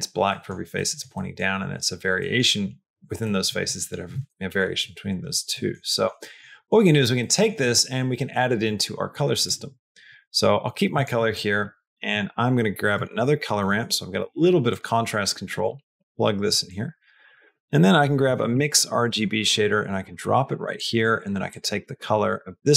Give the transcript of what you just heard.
It's black for every face it's pointing down, and it's a variation within those faces that have a variation between those two. So what we can do is we can take this and we can add it into our color system. So I'll keep my color here, and I'm going to grab another color ramp. So I've got a little bit of contrast control, plug this in here. And then I can grab a mix RGB shader and I can drop it right here. And then I can take the color of this